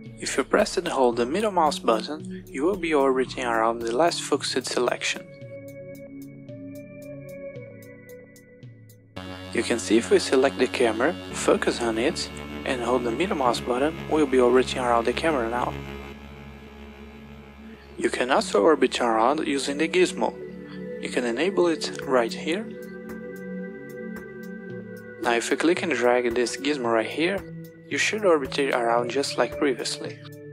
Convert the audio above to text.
If you press and hold the middle mouse button, you will be orbiting around the last focused selection. You can see if we select the camera, focus on it, and hold the middle mouse button, we'll be orbiting around the camera now. You can also orbit around using the gizmo. You can enable it right here. Now if you click and drag this gizmo right here, you should orbit around just like previously.